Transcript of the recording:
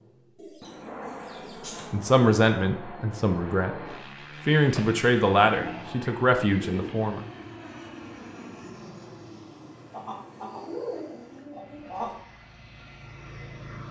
and some resentment, and some regret. Fearing to betray the latter, she took refuge in the former.